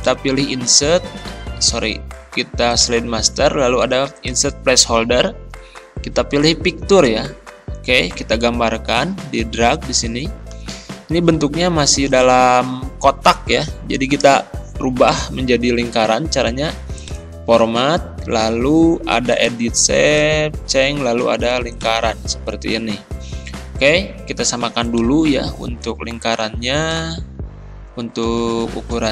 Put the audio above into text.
kita pilih kita slide master, lalu ada insert placeholder, kita pilih picture ya. Oke, kita gambarkan, di drag di sini. Ini bentuknya masih dalam kotak ya, jadi kita rubah menjadi lingkaran. Caranya format, lalu ada edit shape, change, lalu ada lingkaran seperti ini. Oke, kita samakan dulu ya untuk lingkarannya, untuk ukuran